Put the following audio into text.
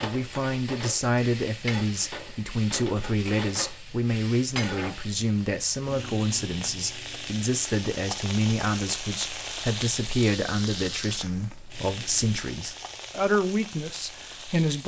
we find decided affinities between 2 or 3 letters, we may reasonably presume that similar coincidences existed as to many others which have disappeared under the attrition of centuries. Utter weakness in his